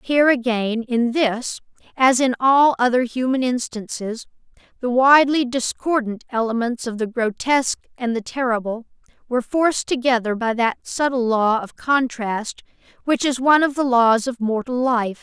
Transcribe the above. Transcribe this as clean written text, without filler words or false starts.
Here again, in this, as in all other human instances, the widely discordant elements of the grotesque and the terrible were forced together by that subtle law of contrast which is one of the laws of mortal life.